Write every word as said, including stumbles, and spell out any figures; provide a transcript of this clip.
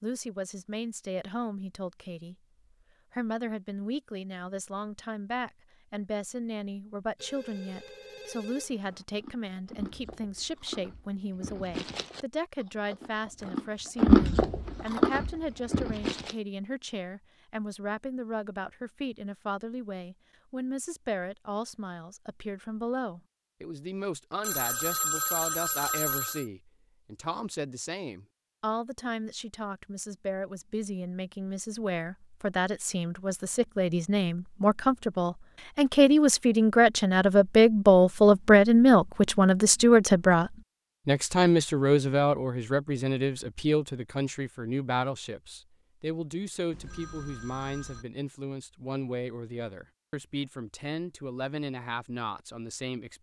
Lucy was his mainstay at home, he told Katie. Her mother had been weakly now this long time back, and Bess and Nanny were but children yet, so Lucy had to take command and keep things shipshape when he was away. The deck had dried fast in the fresh sea wind, and the captain had just arranged Katie in her chair and was wrapping the rug about her feet in a fatherly way when Missus Barrett, all smiles, appeared from below. It was the most undigestible sawdust I ever see, and Tom said the same. All the time that she talked, Missus Barrett was busy in making Missus Ware, for that it seemed was the sick lady's name, more comfortable, and Katie was feeding Gretchen out of a big bowl full of bread and milk which one of the stewards had brought. Next time Mister Roosevelt or his representatives appeal to the country for new battleships, they will do so to people whose minds have been influenced one way or the other. Speed from ten to eleven and a half knots on the same